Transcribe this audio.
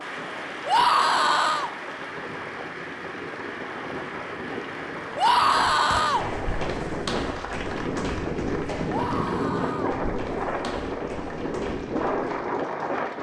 (no speech)